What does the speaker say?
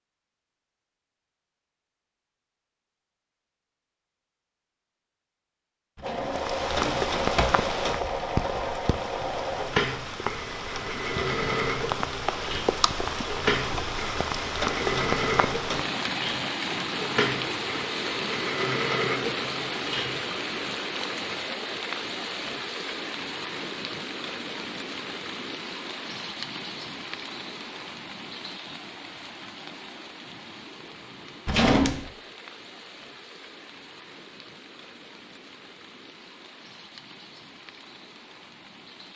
(no speech)